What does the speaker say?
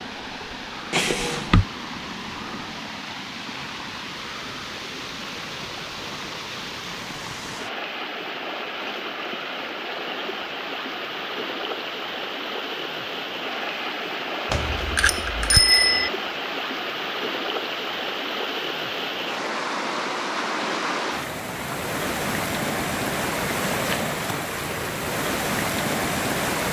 (no speech)